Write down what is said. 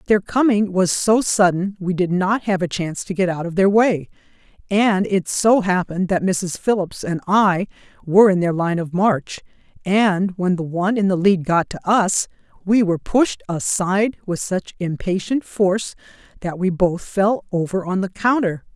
Their coming was so sudden we did not have a chance to get out of their way. And it so happened that Mrs. Phillips and I were in their line of march, and when the one in the lead got to us, we were pushed aside with such impatient force that we both fell over on the counter.